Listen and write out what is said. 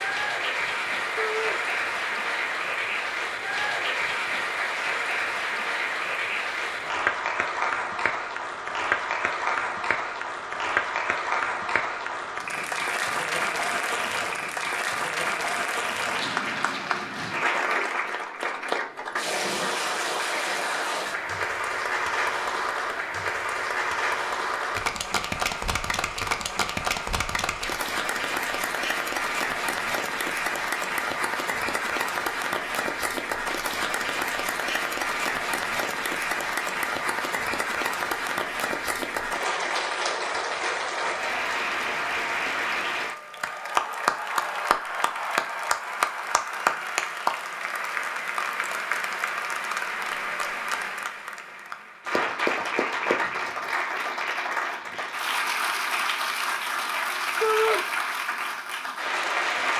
(no speech)